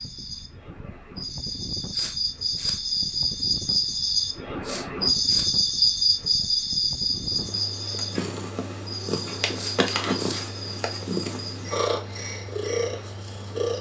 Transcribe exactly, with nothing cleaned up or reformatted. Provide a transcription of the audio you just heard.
(no speech)